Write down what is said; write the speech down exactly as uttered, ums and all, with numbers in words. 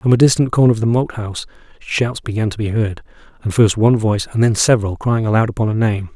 From a distant corner of the moat house, shouts began to be heard, and first one voice and then several crying aloud upon a name.